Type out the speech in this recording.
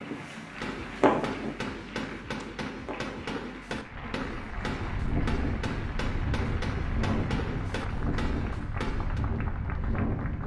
(no speech)